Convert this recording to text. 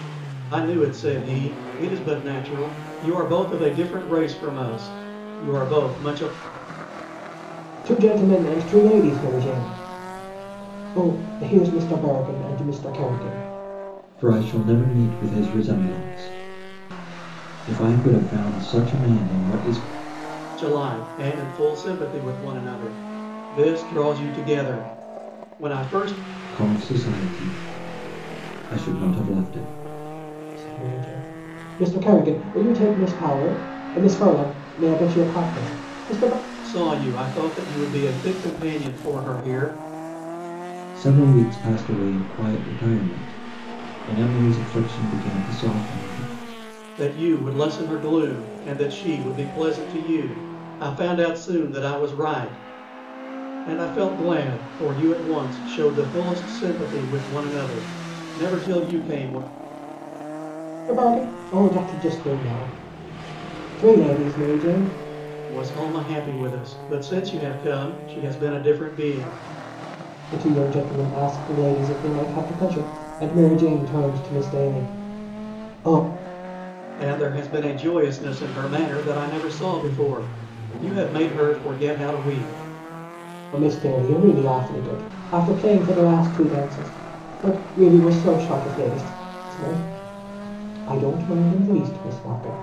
I knew it, said he. It is but natural. You are both of a different race from us. You are both much of... 2 gentlemen and 2 ladies, Mary Jane. Oh, here's Mr. Bergen and Mr. Kerrigan. For I shall never meet with his resemblance. If I could have found such a man in what is July, and in full sympathy with one another. This draws you together. When I first called society, I should not have left it. Mr. Kerrigan, will you take Miss Power? And Miss Furlong, may I get you a cocktail? Saw you. I thought that you would be a fit companion for her here. Several weeks passed away in quiet retirement, and Emily's affliction began to soften. That you would lessen her gloom, and that she would be pleasant to you. I found out soon that I was right. And I felt glad, for you at once showed the fullest sympathy with one another. Never till you came. Oh, Dr. just wait now. 3 ladies, Mary Jane. Was Alma happy with us? But since you have come, she has been a different being. The 2 young gentlemen asked the ladies if they might have the pleasure, and Mary Jane turned to Miss Daly. Oh. And there has been a joyousness in her manner that I never saw before. You have made her forget how to weep. Oh, Miss Daly, you're really awfully good. After playing for the last 2 dances. But really, we're so short of ladies tonight. I don't mind in the least, Miss Walker.